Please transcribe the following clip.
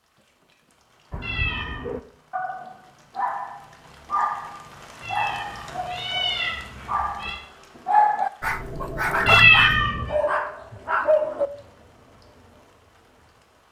(no speech)